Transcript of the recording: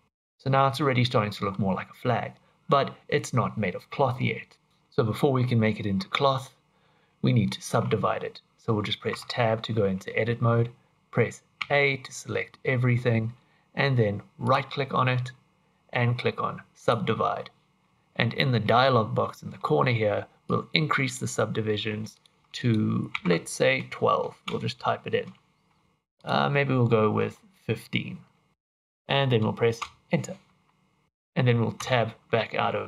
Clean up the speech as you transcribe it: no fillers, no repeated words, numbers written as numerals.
So now it's already starting to look more like a flag, but it's not made of cloth yet. So before we can make it into cloth, we need to subdivide it. So we'll just press Tab to go into edit mode, press A to select everything, and then right click on it and click on subdivide. And in the dialog box in the corner here, we'll increase the subdivisions to, let's say, 12. We'll just type it in. Maybe we'll go with 15. And then we'll press enter. And then we'll tab back out of